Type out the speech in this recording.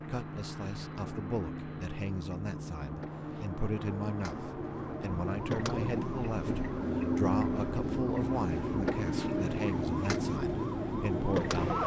cut a slice off the bullock that hangs on that side, and put it in my mouth, and when I turn my head to the left, draw a cupful of wine from the cask that hangs on that side, and pour it down